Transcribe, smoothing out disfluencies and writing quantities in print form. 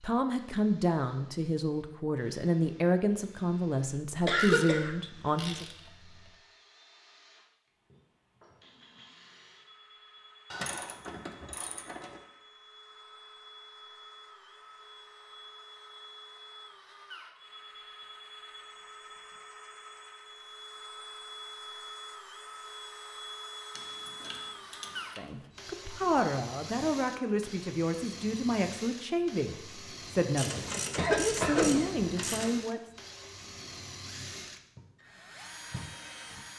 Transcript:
Tom had come down to his old quarters and in the arrogance of convalescence had presumed on his... Kapara, that oracular speech of yours is due to my excellent shaving, said Nubbins. It's so annoying to find what...